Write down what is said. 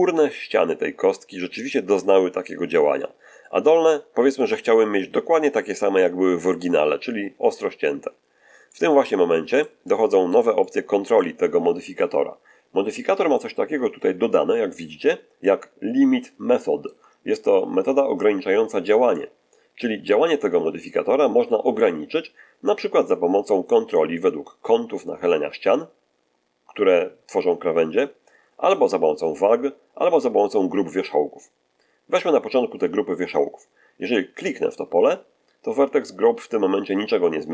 górne ściany tej kostki rzeczywiście doznały takiego działania, a dolne powiedzmy, że chciałem mieć dokładnie takie same jak były w oryginale, czyli ostro ścięte. W tym właśnie momencie dochodzą nowe opcje kontroli tego modyfikatora. Modyfikator ma coś takiego tutaj dodane, jak widzicie, jak Limit Method. Jest to metoda ograniczająca działanie, czyli działanie tego modyfikatora można ograniczyć na przykład za pomocą kontroli według kątów nachylenia ścian, które tworzą krawędzie, albo za pomocą wag, albo za pomocą grup wierzchołków. Weźmy na początku te grupy wierzchołków. Jeżeli kliknę w to pole, to Vertex Group w tym momencie niczego nie zmienia.